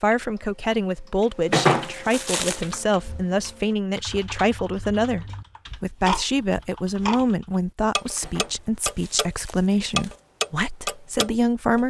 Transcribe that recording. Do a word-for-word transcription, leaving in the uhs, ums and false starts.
Far from coquetting with Boldwood, she had trifled with himself, and thus feigning that she had trifled with another. With Bathsheba, it was a moment when thought was speech and speech exclamation. "What?" said the young farmer.